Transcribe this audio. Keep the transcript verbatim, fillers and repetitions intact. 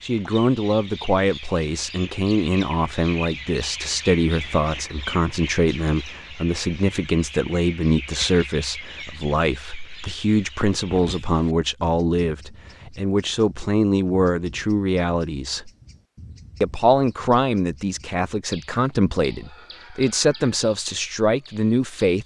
She had grown to love the quiet place and came in often like this to steady her thoughts and concentrate them on the significance that lay beneath the surface of life, the huge principles upon which all lived, and which so plainly were the true realities. The appalling crime that these Catholics had contemplated. They had set themselves to strike the new faith